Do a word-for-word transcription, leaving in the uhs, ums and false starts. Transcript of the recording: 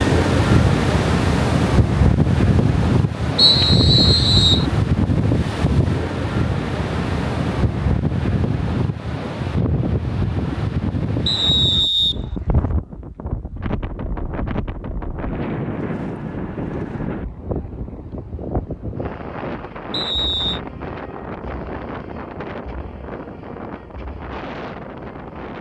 (no speech)